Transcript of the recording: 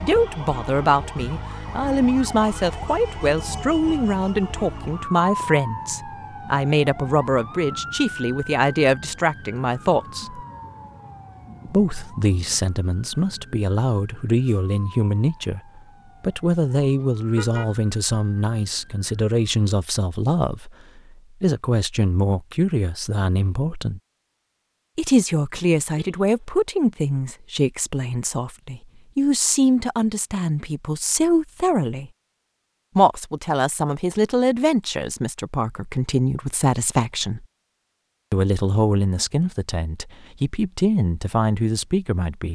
Don't bother about me. I'll amuse myself quite well strolling round and talking to my friends. I made up a rubber of bridge chiefly with the idea of distracting my thoughts. Both these sentiments must be allowed real in human nature, but whether they will resolve into some nice considerations of self-love is a question more curious than important. It is your clear-sighted way of putting things, she explained softly. You seem to understand people so thoroughly. Moss will tell us some of his little adventures, Mr. Parker continued with satisfaction. Through a little hole in the skin of the tent, he peeped in to find who the speaker might be.